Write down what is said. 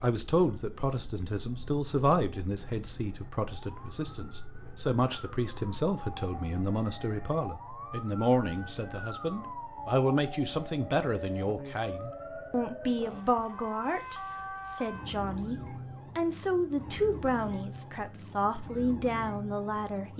I was told that Protestantism still survived in this head seat of Protestant resistance. So much the priest himself had told me in the monastery parlour. "In the morning," said the husband, "I will make you something better than your cane." "Won't be a boggart," said Johnny. And so the two brownies crept softly down the ladder